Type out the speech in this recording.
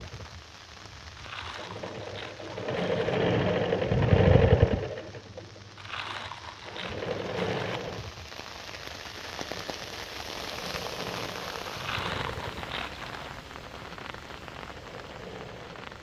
(no speech)